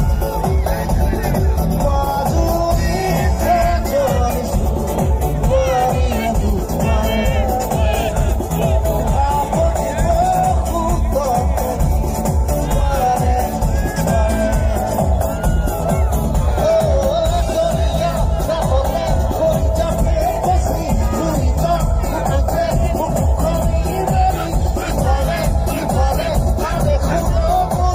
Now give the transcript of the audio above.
(no speech)